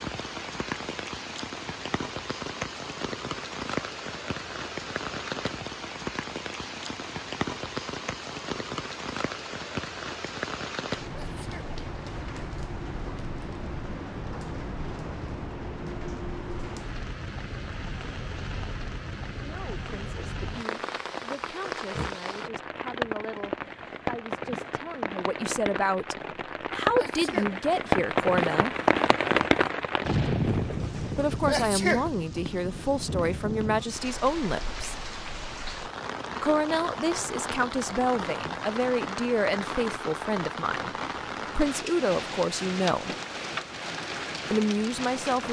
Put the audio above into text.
You said about how did you get here, Cornell? But of course I am longing to hear the full story from your Majesty's own lips. Coronel, this is Countess Belvane, a very dear and faithful friend of mine. Prince Udo, of course, you know. And amuse myself